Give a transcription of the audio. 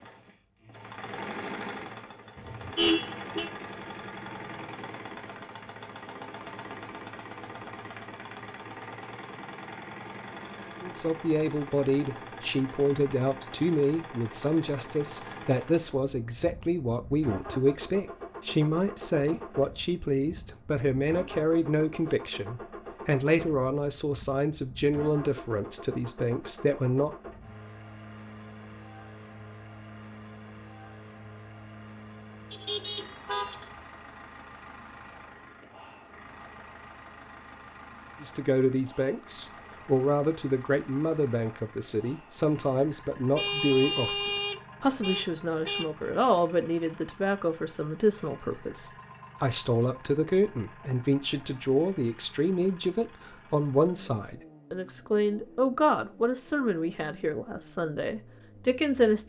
Of the able-bodied, she pointed out to me with some justice that this was exactly what we ought to expect. She might say what she pleased, but her manner carried no conviction, and later on I saw signs of general indifference to these banks that were not used to go to these banks, or rather to the great mother bank of the city, sometimes, but not very often. Possibly she was not a smoker at all, but needed the tobacco for some medicinal purpose. I stole up to the curtain, and ventured to draw the extreme edge of it on one side. And exclaimed, "Oh God, what a sermon we had here last Sunday! Dickens and his